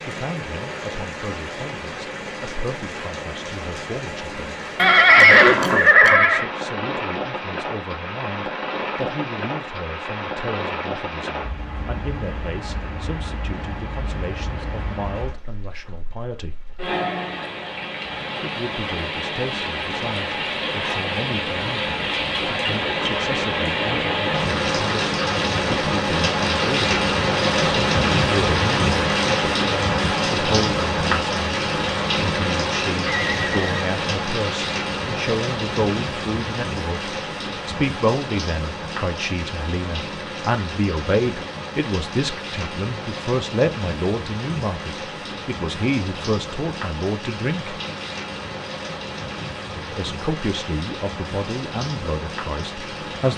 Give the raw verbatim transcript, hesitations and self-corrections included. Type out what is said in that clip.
She found him, upon further acquaintance, a perfect contrast to her former chaplain, and had such salutary influence over her mind that he relieved her from the terrors of Methodism, and in their place substituted the consolations of mild and rational piety. It would be very distasteful, besides, if so many Dominicans should think successively out of each drawing out her purse and showing the gold through the neckcloth. "Speak boldly, then," cried she to Helena, "and be obeyed. It was this chaplain who first led my lord to Newmarket. It was he who first taught my lord to drink." As copiously of the body and blood of Christ as